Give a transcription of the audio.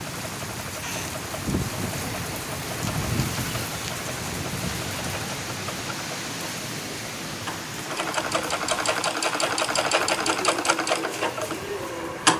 (no speech)